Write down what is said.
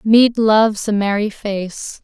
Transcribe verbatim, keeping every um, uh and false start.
Meet Love's a merry face.